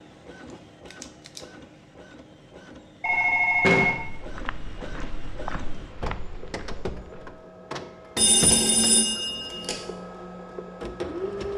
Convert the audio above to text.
(no speech)